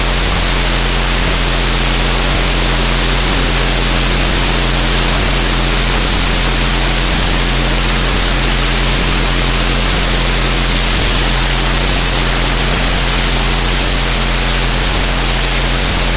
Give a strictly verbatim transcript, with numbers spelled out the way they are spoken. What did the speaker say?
(no speech)